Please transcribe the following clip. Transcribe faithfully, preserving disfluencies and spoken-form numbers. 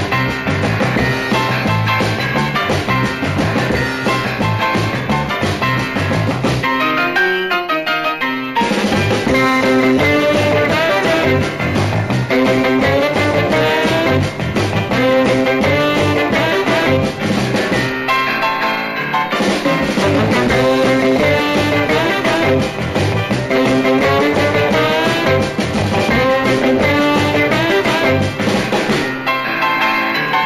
(no speech)